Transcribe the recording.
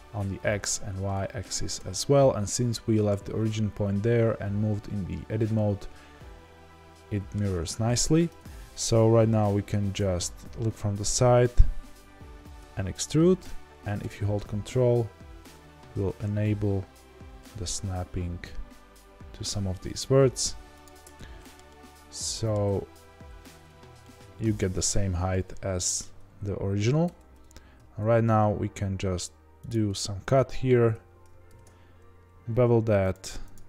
on the X and Y axis as well. And since we left the origin point there and moved in the edit mode, it mirrors nicely. So right now we can just look from the side and extrude, and if you hold Control, we'll enable the snapping to some of these words, so you get the same height as the original. And right now we can just do some cut here, bevel that,